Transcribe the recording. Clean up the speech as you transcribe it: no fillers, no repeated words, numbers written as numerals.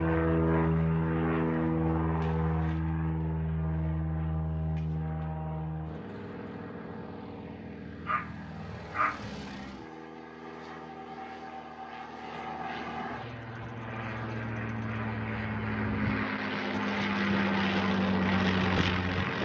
(no speech)